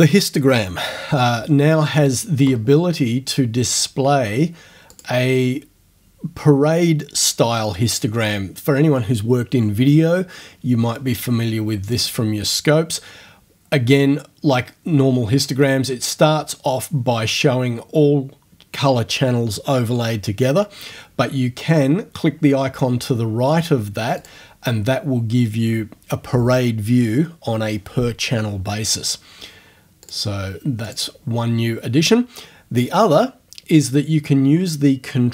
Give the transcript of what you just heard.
The histogram now has the ability to display a parade style histogram. For anyone who's worked in video, you might be familiar with this from your scopes. Again, like normal histograms, it starts off by showing all color channels overlaid together, but you can click the icon to the right of that and that will give you a parade view on a per channel basis. So that's one new addition. The other is that you can use the control